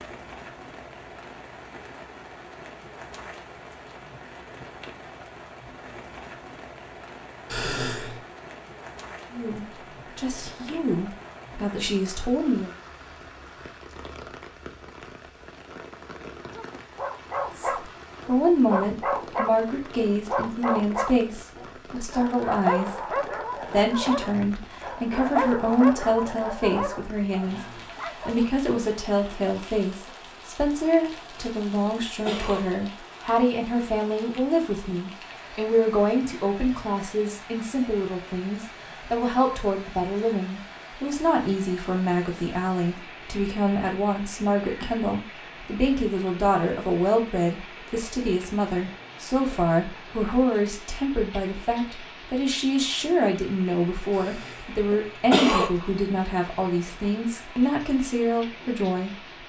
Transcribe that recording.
Just you, now that she has told me. For one moment, Margaret gazed into the man's face with startled eyes. Then she turned and covered her own telltale face with her hands. And because it was a telltale face, Spencer took a long stride toward her. Hattie and her family will live with me, and we are going to open classes in simple little things that will help toward a better living. It was not easy for Mag of the Alley to become at once Margaret Kendall, the dainty little daughter of a well-bred, fastidious mother. So far, her horror is tempered by the fact that she is sure I didn't know before that there were any people who did not have all these things and not conceal her joy.